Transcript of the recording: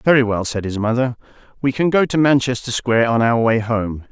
"Very well," said his mother. "We can go to Manchester Square on our way home.